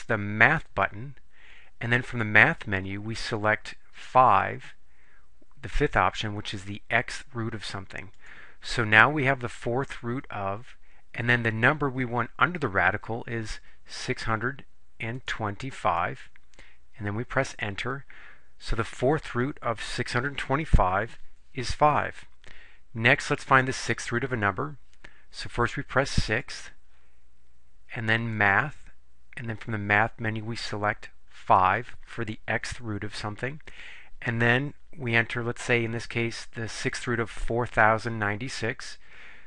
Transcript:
the Math button, and then from the Math menu we select 5, the 5th option, which is the xth root of something. So now we have the 4th root of, and then the number we want under the radical is 625, and then we press enter. So the 4th root of 625 is 5. Next, let's find the 6th root of a number. So first we press 6, and then Math, and then from the Math menu we select 5 for the xth root of something, and then we enter, let's say in this case, the 6th root of 4096.